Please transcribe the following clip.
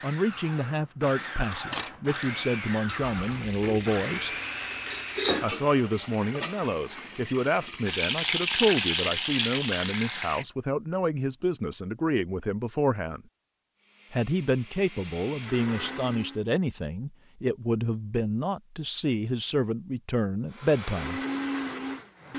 On reaching the half-dark passage, Richard said to Moncharmin in a low voice, "I saw you this morning at Mellows. If you had asked me then, I could have told you that I see no man in this house without knowing his business and agreeing with him beforehand." Had he been capable of being astonished at anything, it would have been not to see his servant return at bedtime.